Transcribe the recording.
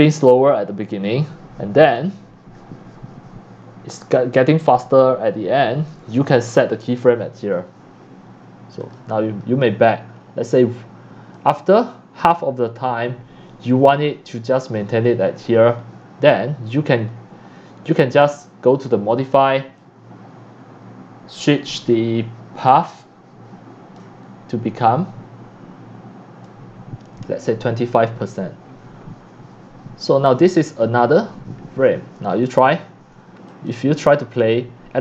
slower at the beginning, and then it's getting faster at the end, you can set the keyframe at 0. So now you may back. Let's say after half of the time you want it to just maintain it at here, then you can just go to the modify, switch the path to become, let's say 25%. So now this is another frame. Now you try. If you try to play